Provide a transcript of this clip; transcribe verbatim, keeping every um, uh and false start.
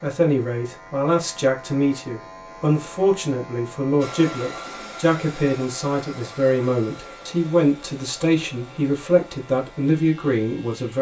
At any rate, I'll ask Jack to meet you." Unfortunately for Lord Giblet, Jack appeared in sight at this very moment. As he went to the station he reflected that Olivia Green was a very